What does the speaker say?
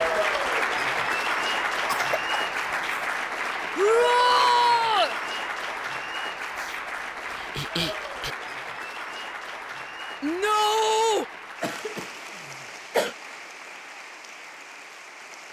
No!